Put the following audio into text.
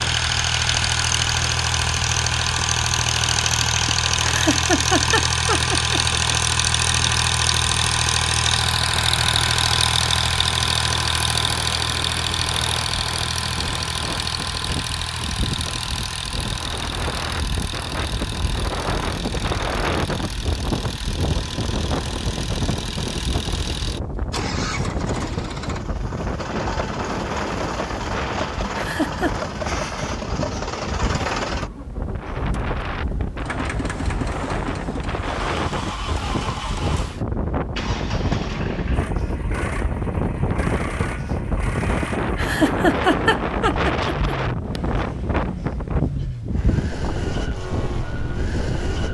(no speech)